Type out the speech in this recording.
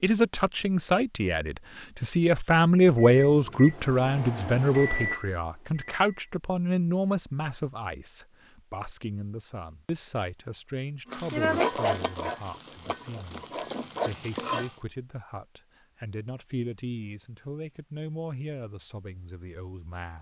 It is a touching sight, he added, to see a family of whales grouped around its venerable patriarch and couched upon an enormous mass of ice, basking in the sun. This sight a strange trouble was in the hearts of the seamen. They hastily quitted the hut, and did not feel at ease until they could no more hear the sobbings of the old man.